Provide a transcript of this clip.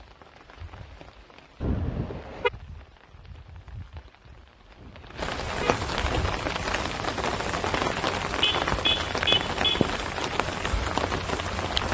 (no speech)